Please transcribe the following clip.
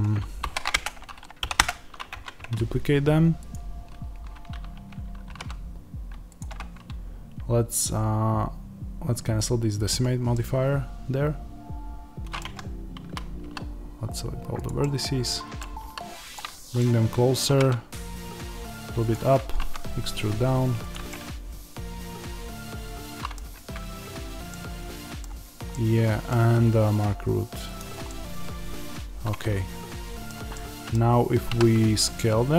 duplicate them. Let's cancel this decimate modifier there. Let's select all the vertices, bring them closer, a little bit up, extrude down. Yeah, and mark root. Okay. Now if we scale them,